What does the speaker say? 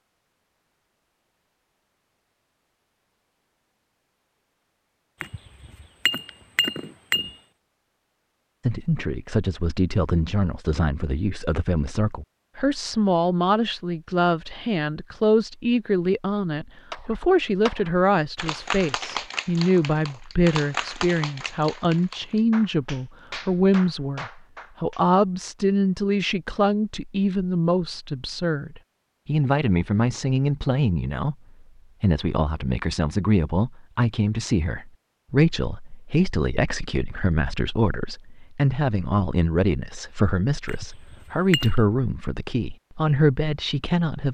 Intrigue, such as was detailed in journals designed for the use of the family circle. Her small, modestly gloved hand closed eagerly on it before she lifted her eyes to his face. He knew by bitter experience how unchangeable her whims were, how obstinately she clung to even the most absurd. He invited me for my singing and playing, you know. And as we all have to make ourselves agreeable, I came to see her. Rachel, hastily executing her master's orders, and having all in readiness for her mistress, hurried to her room for the key. On her bed she cannot have